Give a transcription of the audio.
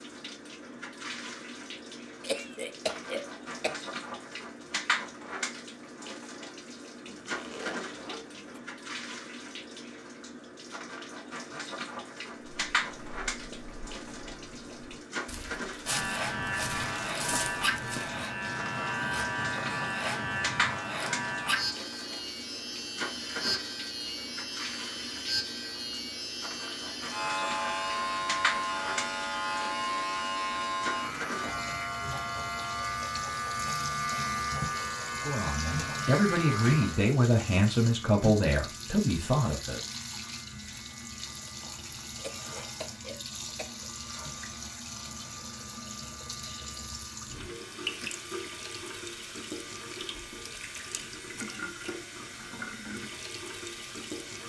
Everybody agreed they were the handsomest couple there. Toby thought of it.